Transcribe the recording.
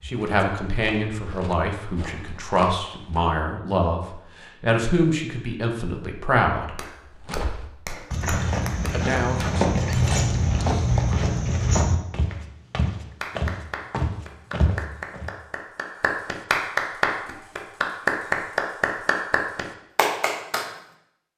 She would have a companion for her life whom she could trust, admire, love, and of whom she could be infinitely proud. And now,